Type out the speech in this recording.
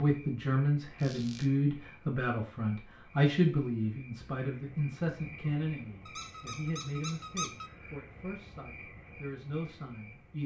with the Germans having buoyed a battlefront, I should believe, in spite of the incessant cannonade, that he had made a mistake, for at first sight there is no sign, either